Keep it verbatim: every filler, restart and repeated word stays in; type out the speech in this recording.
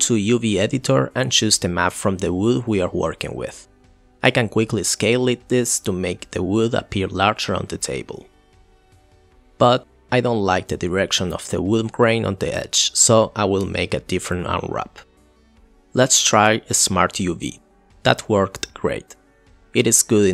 to U V editor and choose the map from the wood we are working with. I can quickly scale it this to make the wood appear larger on the table. But I don't like the direction of the wood grain on the edge, so I will make a different unwrap. Let's try a Smart U V. That worked great. It is good